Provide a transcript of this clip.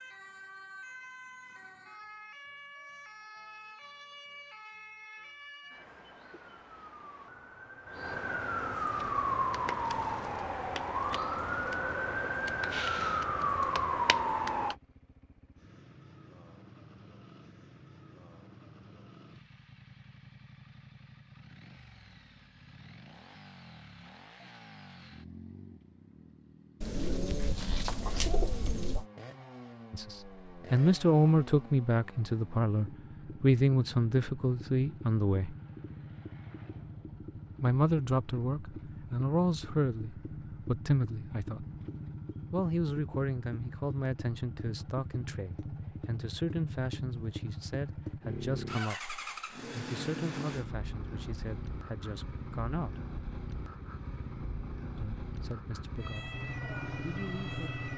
And Mr. Omer took me back into the parlor, breathing with some difficulty on the way. My mother dropped her work and arose hurriedly, but timidly, I thought. While he was recording them, he called my attention to his stock in trade, and to certain fashions which he said had just come up, and to certain other fashions which he said had just gone out. Said Mr. Peggotty, "Did you read what